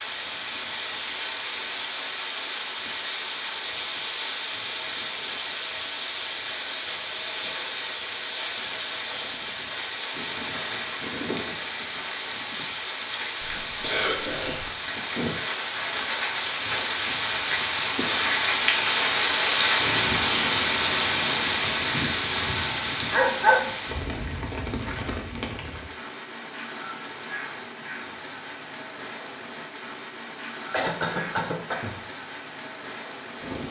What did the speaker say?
(no speech)